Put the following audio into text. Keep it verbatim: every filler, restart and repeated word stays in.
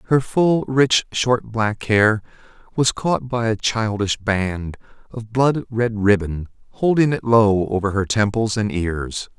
Her full, rich, short black hair was caught by a childish band of blood-red ribbon, holding it low over her temples and ears.